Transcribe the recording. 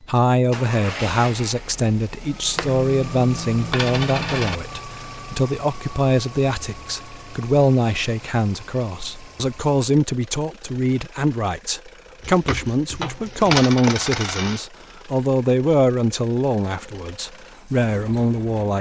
High overhead the houses extended, each story advancing beyond that below it, until the occupiers of the attics could well nigh shake hands across. It caused him to be taught to read and write, accomplishments which were common among the citizens, although they were, until long afterwards, rare among the warlike